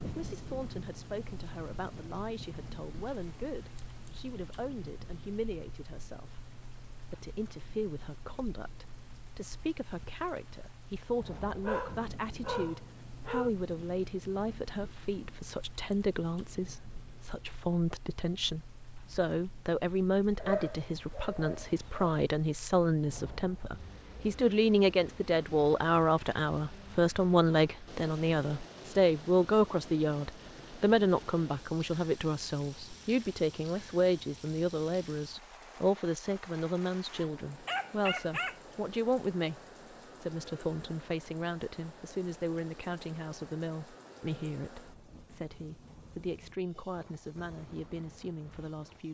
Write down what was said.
If Mrs. Thornton had spoken to her about the lie she had told, well and good, she would have owned it and humiliated herself. But to interfere with her conduct, to speak of her character, he thought of that look, that attitude, how he would have laid his life at her feet for such tender glances, such fond detention. So, though every moment added to his repugnance his pride and his sullenness of temper, he stood leaning against the dead wall hour after hour, first on one leg, then on the other. "Stay, we'll go across the yard. The men are not come back, and we shall have it to ourselves. You'd be taking less wages than the other labourers, all for the sake of another man's children." "Well, sir, what do you want with me?" said Mr. Thornton, facing round at him, as soon as they were in the counting-house of the mill. "Let me hear it," said he, with the extreme quietness of manner he had been assuming for the last few